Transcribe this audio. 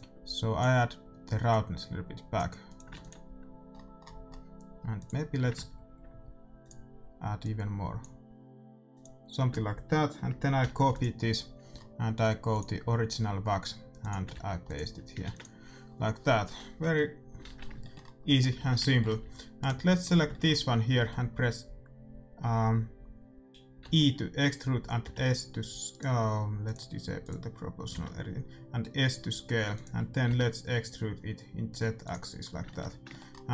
So I add the roundness a little bit back. And maybe let's add even more. Something like that. And then I copy this and I go to original box and I paste it here. Like that. Very easy and simple. And let's select this one here and press E to extrude and S to let's disable the proportional editing and S to scale, and then let's extrude it in Z axis like that.